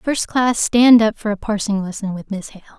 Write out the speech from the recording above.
First class, stand up for a parsing lesson with Ms. Hale.